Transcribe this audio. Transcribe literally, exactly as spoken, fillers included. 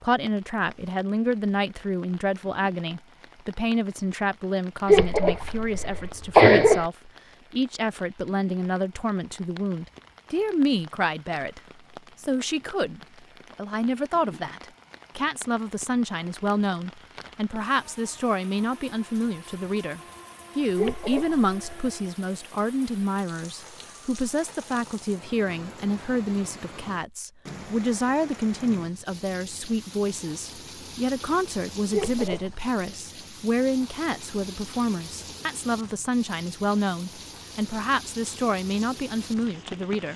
Caught in a trap, it had lingered the night through in dreadful agony, the pain of its entrapped limb causing it to make furious efforts to free itself, each effort but lending another torment to the wound. "Dear me," cried Barrett. "So she could. Well, I never thought of that." Kat's love of the sunshine is well known, and perhaps this story may not be unfamiliar to the reader. Few, even amongst Pussy's most ardent admirers, who possess the faculty of hearing and have heard the music of cats, would desire the continuance of their sweet voices. Yet a concert was exhibited at Paris, wherein cats were the performers. Kat's love of the sunshine is well known, and perhaps this story may not be unfamiliar to the reader.